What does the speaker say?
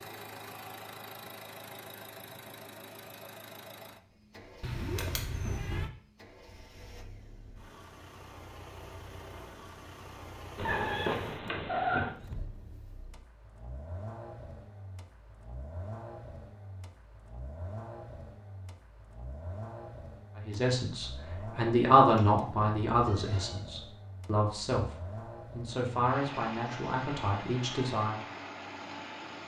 His essence, and the other not by the other's essence, loves self, insofar as by natural appetite each desire